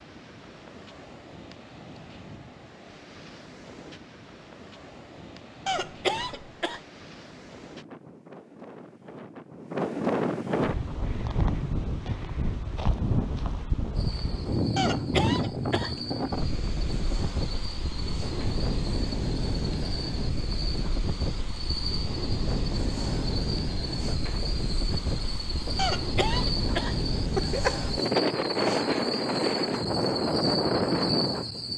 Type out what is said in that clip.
(no speech)